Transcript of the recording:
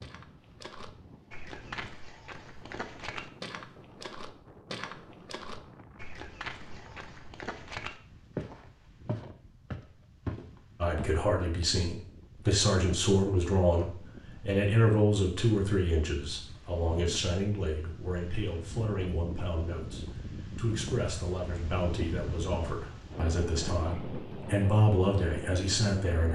I could hardly be seen. The sergeant's sword was drawn, and at intervals of 2 or 3 inches along its shining blade were impaled fluttering 1-pound notes to express the lavish bounty that was offered as at this time. And Bob Loveday, as he sat there and